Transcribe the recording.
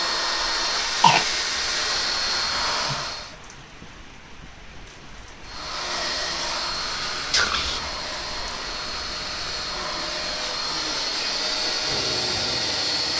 (no speech)